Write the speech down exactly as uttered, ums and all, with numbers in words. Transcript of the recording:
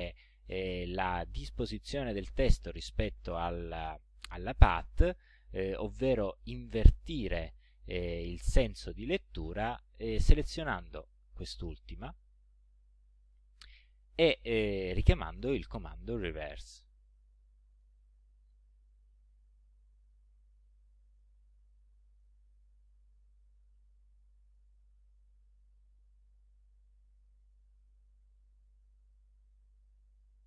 eh, la disposizione del testo rispetto alla, alla path, eh, ovvero invertire eh, il senso di lettura eh, selezionando quest'ultima e eh, richiamando il comando reverse.